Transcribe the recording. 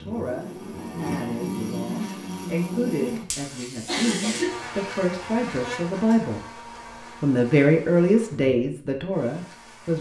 Torah law included, as we have seen, the first 5 books of the Bible. From the very earliest days, the Torah